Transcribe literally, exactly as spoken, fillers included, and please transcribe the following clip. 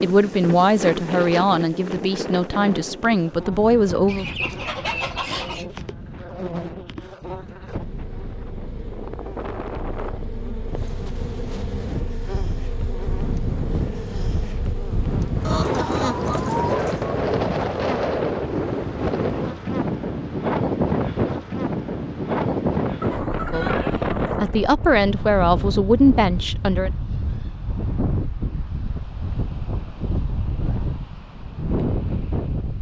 It would have been wiser to hurry on and give the beast no time to spring, but the boy was over... At the upper end whereof was a wooden bench under it.